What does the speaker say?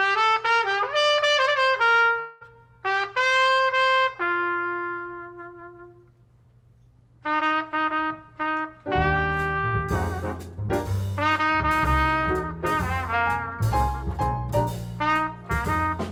(no speech)